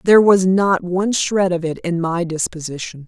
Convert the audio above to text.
There was not one shred of it in my disposition.